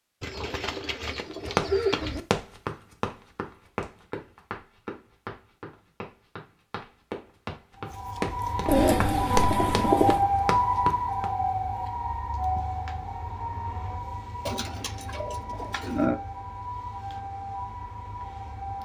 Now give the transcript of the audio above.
(no speech)